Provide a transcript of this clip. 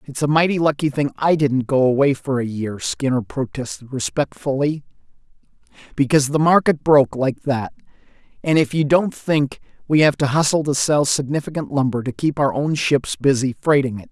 "It's a mighty lucky thing I didn't go away for a year," Skinner protested respectfully. "Because the market broke like that. And if you don't think we have to hustle to sell significant lumber to keep our own ships busy freighting it,